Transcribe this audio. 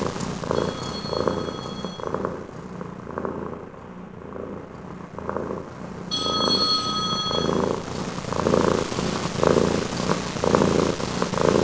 (no speech)